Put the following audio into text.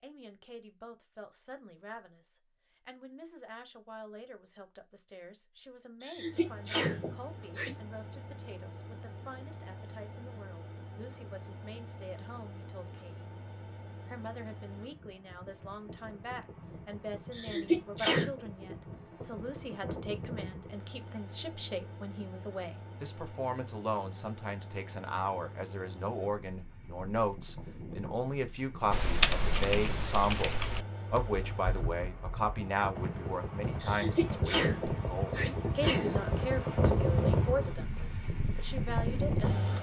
Amy and Katy both felt suddenly ravenous, and when Mrs. Ashe a while later was helped up the stairs, she was amazed to find them eating cold beef and roasted potatoes with the finest appetites in the world. Lucy was his mainstay at home, he told Katy. Her mother had been weakly now this long time back, and Bess and Nanny were but children yet, so Lucy had to take command and keep things shipshape when he was away. This performance alone sometimes takes an hour, as there is no organ nor notes, and only a few copies of the Bay Ensemble, of which, by the way, a copy now would be worth many times its weight in gold. Katy did not care particularly for the Dunwoody, but she valued it as an